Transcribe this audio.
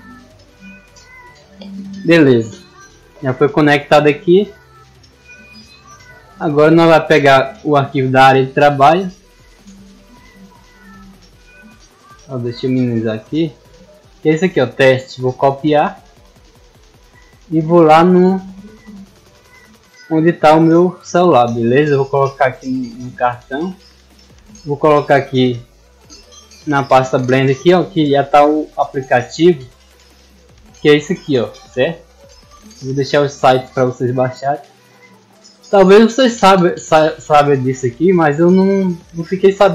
Beleza. Já foi conectado aqui. Agora nós vamos pegar o arquivo da área de trabalho. Ó, deixa eu minimizar aqui. Esse aqui é o teste. Vou copiar. E vou lá no... onde está o meu celular, beleza? Eu vou colocar aqui no cartão. Vou colocar aqui na pasta Blender aqui, ó, que já está o aplicativo. Que é isso aqui, ó, certo? Vou deixar o site para vocês baixarem. Talvez vocês saibam disso aqui, mas eu não fiquei sabendo.